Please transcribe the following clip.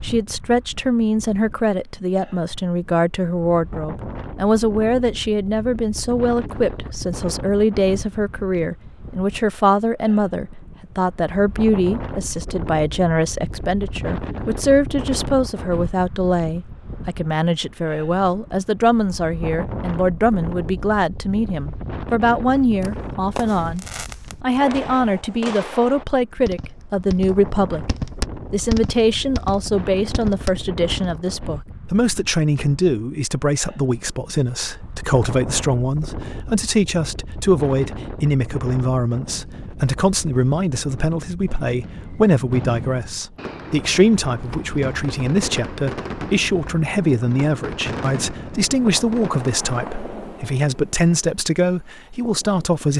She had stretched her means and her credit to the utmost in regard to her wardrobe, and was aware that she had never been so well equipped since those early days of her career in which her father and mother had thought that her beauty, assisted by a generous expenditure, would serve to dispose of her without delay. "I can manage it very well, as the Drummonds are here, and Lord Drummond would be glad to meet him." For about 1 year, off and on, I had the honor to be the photoplay critic of the New Republic. This invitation also based on the first edition of this book. The most that training can do is to brace up the weak spots in us, to cultivate the strong ones, and to teach us to avoid inimical environments, and to constantly remind us of the penalties we pay whenever we digress. The extreme type of which we are treating in this chapter is shorter and heavier than the average. I'd distinguish the walk of this type. If he has but 10 steps to go, he will start off as if